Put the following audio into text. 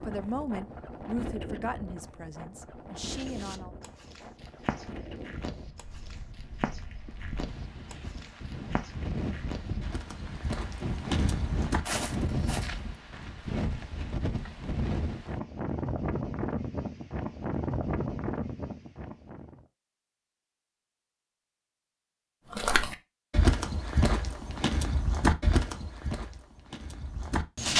For the moment, Ruth had forgotten his presence, and she and Arnold...